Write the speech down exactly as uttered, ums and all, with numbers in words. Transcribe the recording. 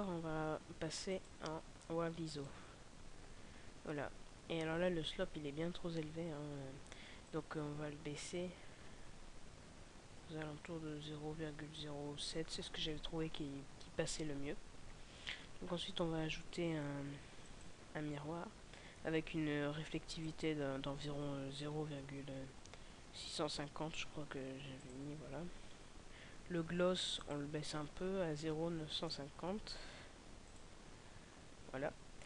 On va passer en wave I S O. Voilà. Et alors là, le slope, il est bien trop élevé. Hein. Donc on va le baisser aux alentours de zéro virgule zéro sept. C'est ce que j'avais trouvé qui, qui passait le mieux. Donc ensuite, on va ajouter un, un miroir avec une réflectivité d'environ zéro virgule six cent cinquante, je crois que j'avais mis, voilà. Le gloss, on le baisse un peu à zéro virgule neuf cent cinquante. Voilà.